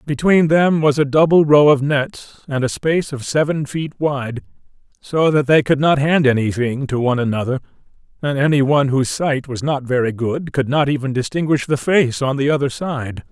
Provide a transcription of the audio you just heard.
Between them was a double row of nets, and a space of 7 feet wide, so that they could not hand anything to one another, and any one whose sight was not very good could not even distinguish the face on the other side.